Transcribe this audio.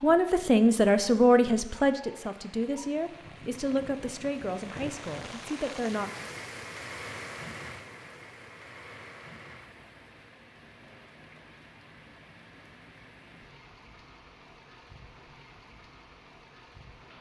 One of the things that our sorority has pledged itself to do this year is to look up the stray girls in high school and see that they're not.